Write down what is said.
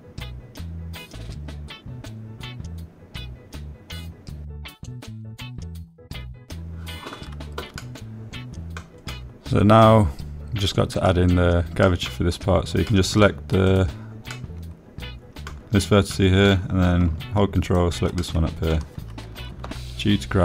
So now I've just got to add in the curvature for this part, so you can just select this vertex here and then hold control, select this one up here, G to grab